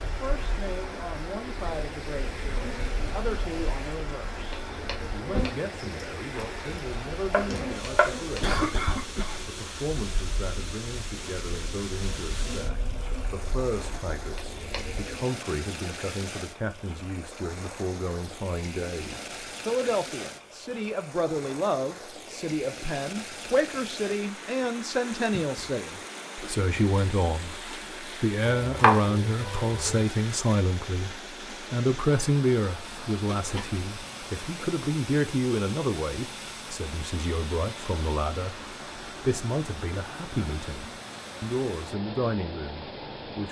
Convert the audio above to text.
First name on one side of the grapefruit, the other two on the reverse. You must get some berry, well, they will never be unless you do it. The performance is that of bringing together and building into a stack the first faggots, which Humphrey had been cutting for the captain's use during the foregoing fine days. Philadelphia, city of brotherly love, city of Penn, Quaker City, and Centennial City. So she went on, the air around her pulsating silently and oppressing the earth with lassitude. "If he could have been dear to you in another way," said Mrs. Yeobright from the ladder, "this might have been a happy meeting." Doors in the dining room, which